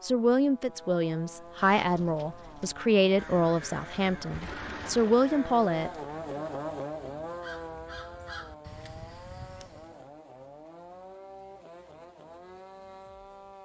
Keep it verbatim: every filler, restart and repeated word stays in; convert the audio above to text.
Sir William Fitzwilliams, High Admiral, was created Earl of Southampton. Sir William Paulet,